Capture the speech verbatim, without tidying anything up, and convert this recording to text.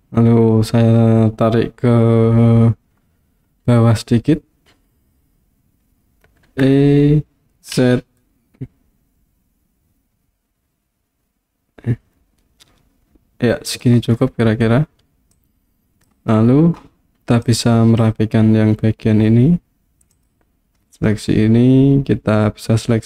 Lalu saya tarik ke bawah sedikit, E Z ya segini cukup kira-kira. Lalu kita bisa merapikan yang bagian ini, seleksi ini kita bisa seleksi